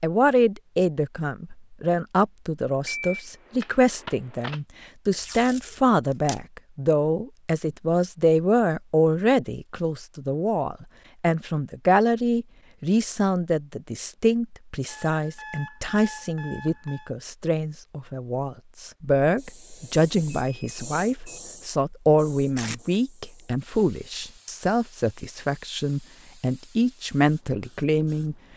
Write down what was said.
A worried aide-de-camp ran up to the Rostovs, requesting them to stand farther back, though, as it was, they were already close to the wall, and from the gallery resounded the distinct, precise, enticingly rhythmical strains of a waltz. Berg, judging by his wife, thought all women weak and foolish, self-satisfaction, and each mentally claiming